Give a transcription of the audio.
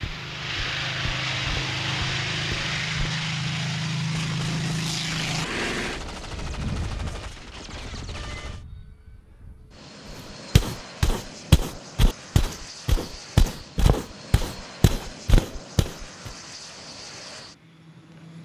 (no speech)